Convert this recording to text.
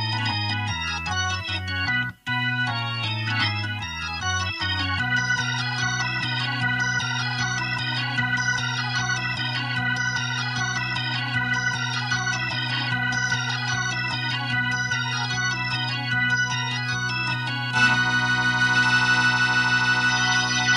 (no speech)